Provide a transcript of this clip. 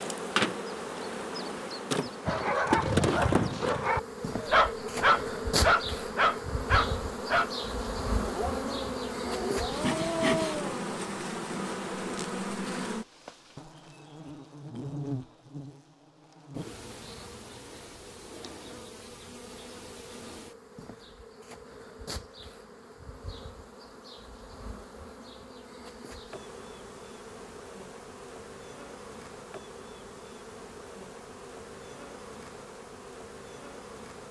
(no speech)